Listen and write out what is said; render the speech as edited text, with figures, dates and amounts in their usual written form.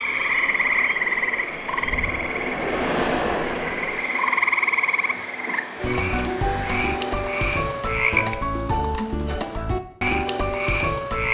(no speech)